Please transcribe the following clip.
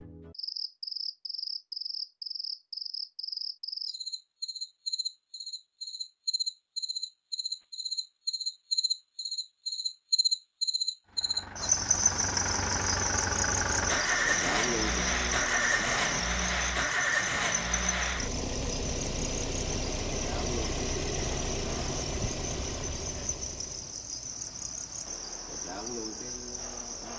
Download